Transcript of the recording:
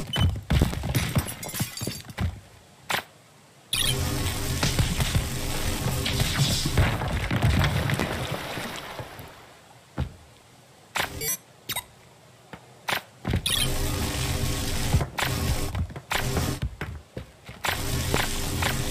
(no speech)